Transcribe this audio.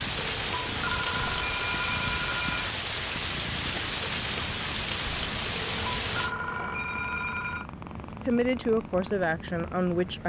Committed to a course of action on which